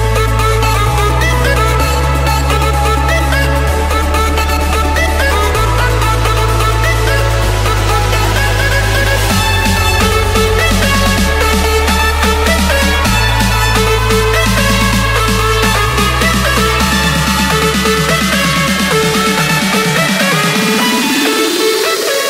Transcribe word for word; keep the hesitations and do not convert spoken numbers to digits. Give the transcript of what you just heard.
(no speech)